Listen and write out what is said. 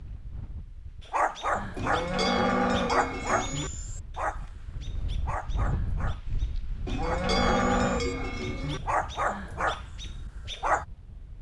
(no speech)